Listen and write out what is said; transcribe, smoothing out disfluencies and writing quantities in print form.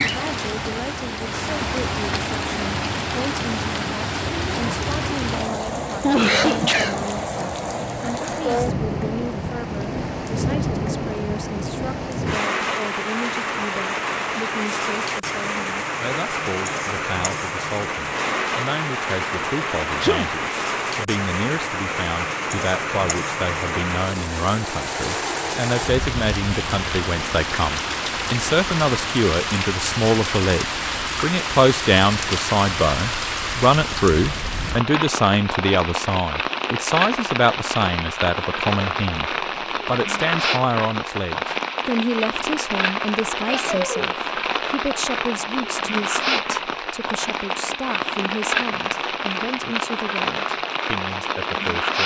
Roger, delighted with so great a reception, went into the hut, and squatting down by the fire began to lament sadly. And the priest, with renewed fervour, recited his prayers and struck his bell before the image of Ida, looking straight before him. That's called the Vows of the Sultan, a name which has the twofold advantage of being the nearest to be found to that by which they have been known in their own country, and of designating the country whence they come. Insert another skewer into the small of the leg, bring it close down to the side bone, run it through, and do the same to the other side. Its size is about the same as that of a common hen, but it stands higher on its legs. Then he left his home and disguised himself. He put shepherd's boots to his feet, took a shepherd's staff in his hand, and went into the world. Opinions at the first